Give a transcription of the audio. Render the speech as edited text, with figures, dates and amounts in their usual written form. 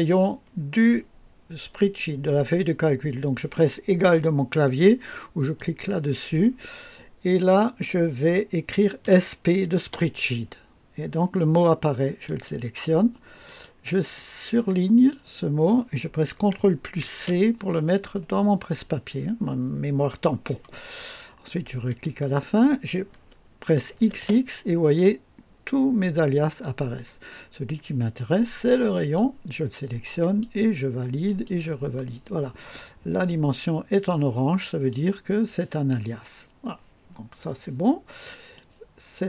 Du spreadsheet, de la feuille de calcul. Donc je presse égal de mon clavier ou je clique là-dessus et là je vais écrire SP de spreadsheet et donc le mot apparaît. Je le sélectionne, je surligne ce mot et je presse CTRL+C pour le mettre dans mon presse-papier, ma mémoire tampon. Ensuite je reclique à la fin, je presse XX et vous voyez tous mes alias apparaissent. Celui qui m'intéresse, c'est le rayon. Je le sélectionne et je valide et je revalide. Voilà. La dimension est en orange, ça veut dire que c'est un alias. Voilà. Donc ça, c'est bon.